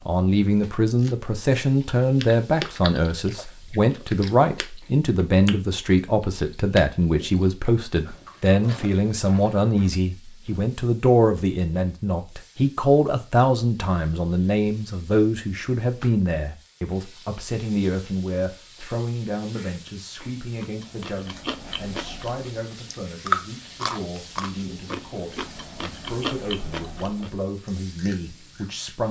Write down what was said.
On leaving the prison, the procession turned their backs on Ursus, went to the right, into the bend of the street opposite to that in which he was posted. Then, feeling somewhat uneasy, he went to the door of the inn and knocked. He called 1,000 times on the names of those who should have been there, upsetting the earthenware, throwing down the benches, sweeping against the jugs, and striding over the furniture, reached the door leading into the court, and broke it open with one blow from his knee, which sprung